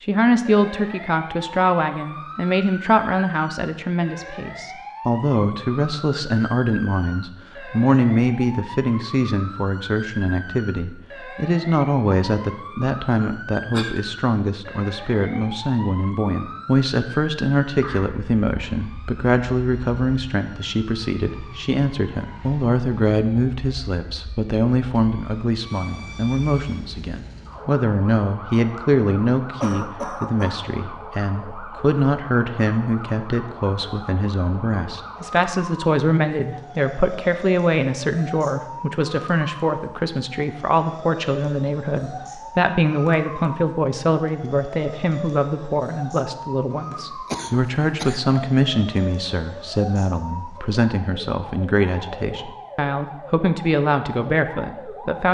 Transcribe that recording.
She harnessed the old turkey cock to a straw wagon and made him trot round the house at a tremendous pace. Although, to restless and ardent minds, morning may be the fitting season for exertion and activity, it is not always at that time that hope is strongest or the spirit most sanguine and buoyant. Voice at first inarticulate with emotion, but gradually recovering strength as she proceeded, she answered him. Old Arthur Gride moved his lips, but they only formed an ugly smile, and were motionless again. Whether or no, he had clearly no key to the mystery, and could not hurt him who kept it close within his own breast. As fast as the toys were mended, they were put carefully away in a certain drawer, which was to furnish forth a Christmas tree for all the poor children of the neighborhood, that being the way the Plumfield boys celebrated the birthday of him who loved the poor and blessed the little ones. You are charged with some commission to me, sir, said Madeline, presenting herself in great agitation. Child, hoping to be allowed to go barefoot, but found